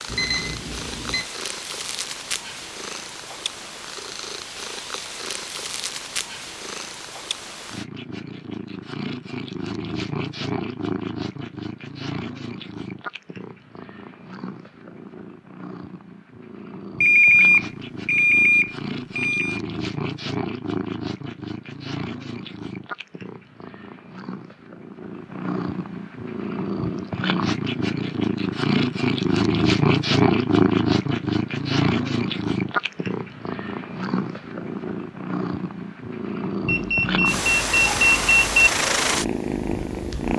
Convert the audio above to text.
(no speech)